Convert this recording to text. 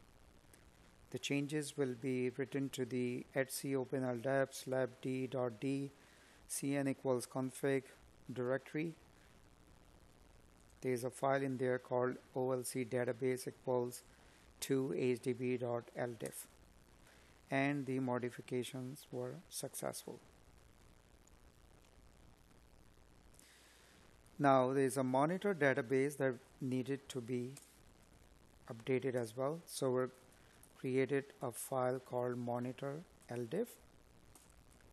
The changes will be written to the etc open ldap slab_d.d cn = config directory. There is a file in there called olc database = 2hdb.ldiff, and the modifications were successful. Now there is a monitor database that needed to be updated as well, so we created a file called monitor ldiff.